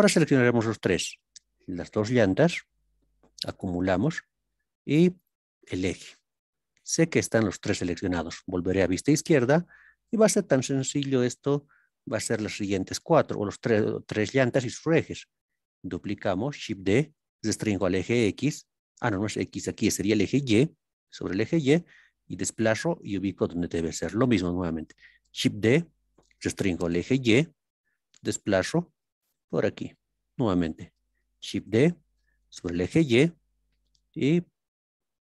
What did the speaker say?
Ahora seleccionaremos los tres, las dos llantas, acumulamos y el eje. Sé que están los tres seleccionados. Volveré a vista izquierda y va a ser tan sencillo esto. Va a ser las siguientes 4 o los tres llantas y sus ejes. Duplicamos, Shift D, restringo al eje X. No es X, aquí sería el eje Y, sobre el eje y desplazo y ubico donde debe ser. Lo mismo nuevamente. Shift D, restringo al eje Y, desplazo por aquí. Nuevamente. Shift D, sobre el eje Y